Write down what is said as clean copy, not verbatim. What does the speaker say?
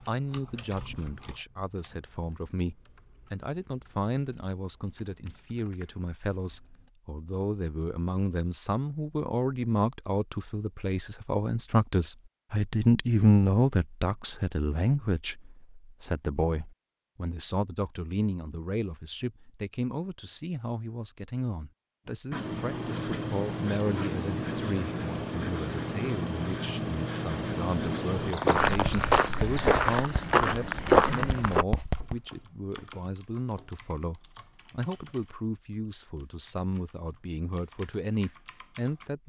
I knew the judgment which others had formed of me, and I did not find that I was considered inferior to my fellows, although there were among them some who were already marked out to fill the places of our instructors. "I didn't even know that ducks had a language," said the boy. When they saw the doctor leaning on the rail of his ship, they came over to see how he was getting on. As this practice put forth merrily as a history, or as a tale in which, amid some examples worthy of imitation, there will be found perhaps as many more which it were advisable not to follow, I hope it will prove useful to some without being hurtful to any, and that